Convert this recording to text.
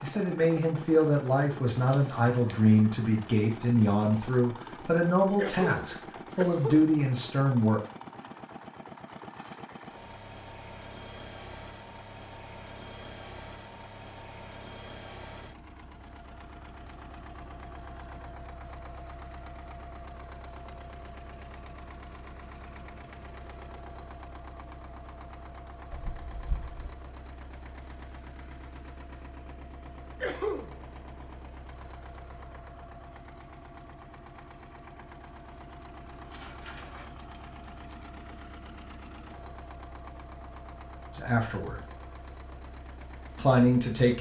He said it made him feel that life was not an idle dream to be gaped and yawned through, but a noble task, full of duty and stern work. Afterward, declining to take